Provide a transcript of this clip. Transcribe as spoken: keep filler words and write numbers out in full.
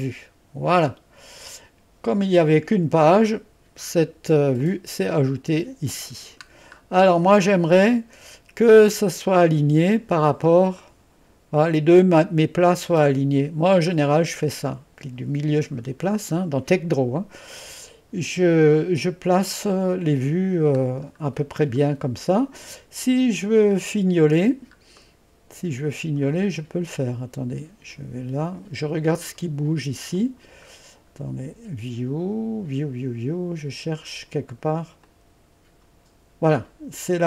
Voilà. Comme il n'y avait qu'une page, cette vue s'est ajoutée ici. Alors moi j'aimerais que ça soit aligné par rapport, voilà, les deux mes plats soient alignés. Moi en général je fais ça. Clic du milieu, je me déplace, hein, dans TechDraw. Hein. Je, je place les vues euh, à peu près bien comme ça. Si je veux fignoler, si je veux fignoler, je peux le faire. Attendez, je vais là, je regarde ce qui bouge ici. Attendez, view, view, view, view, je cherche quelque part. Voilà, c'est là.